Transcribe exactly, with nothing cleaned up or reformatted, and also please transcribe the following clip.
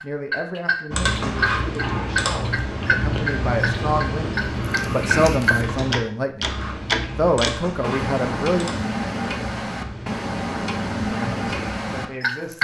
Nearly every afternoon, he would take a shower, accompanied by a strong wind, but seldom by thunder and lightning. Though at Cocoa we had a brilliant that they exist